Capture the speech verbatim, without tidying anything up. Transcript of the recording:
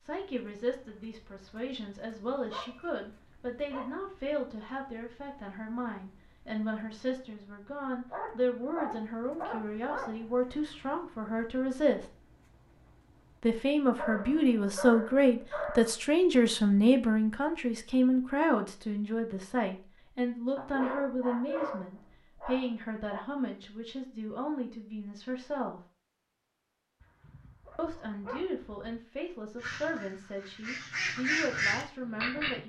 Psyche resisted these persuasions as well as she could, but they did not fail to have their effect on her mind, and when her sisters were gone, their words and her own curiosity were too strong for her to resist. The fame of her beauty was so great that strangers from neighboring countries came in crowds to enjoy the sight, and looked on her with amazement, paying her that homage which is due only to Venus herself. "Most undutiful and faithless of servants," said she, "do you at last remember that